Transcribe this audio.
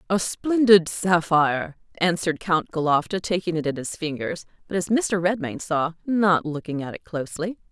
"A splendid sapphire," answered Count Galofta, taking it in his fingers, but as Mr. Redmain saw, not looking at it closely.